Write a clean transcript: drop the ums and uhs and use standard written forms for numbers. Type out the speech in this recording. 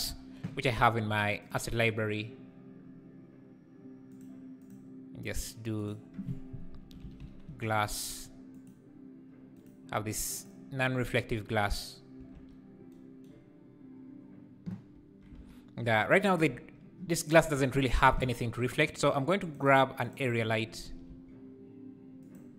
which I have in my asset library. And just do glass, have this non-reflective glass. And, right now this glass doesn't really have anything to reflect, so I'm going to grab an area light